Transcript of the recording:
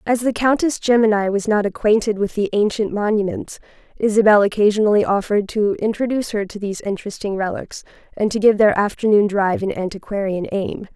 As the Countess Gemini was not acquainted with the ancient monuments, Isabel occasionally offered to introduce her to these interesting relics and to give their afternoon drive an antiquarian aim.